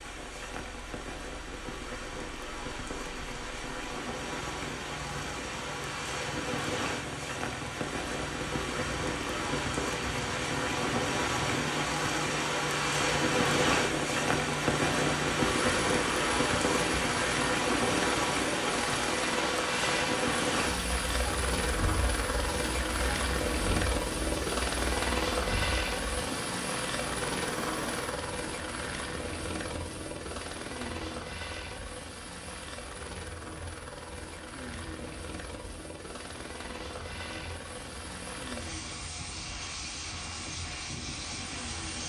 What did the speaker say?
(no speech)